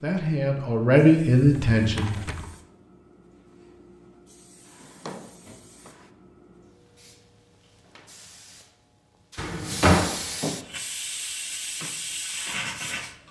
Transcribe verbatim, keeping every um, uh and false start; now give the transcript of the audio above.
That hand already in intention.